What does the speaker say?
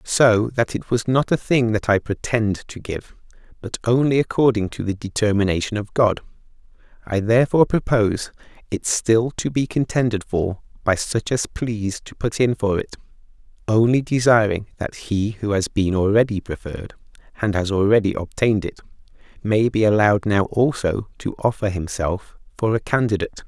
so that it was not a thing that I pretend to give, but only according to the determination of God. I therefore propose it still to be contended for by such as please to put in for it, only desiring that he who has been already preferred, and has already obtained it, may be allowed now also to offer himself for a candidate.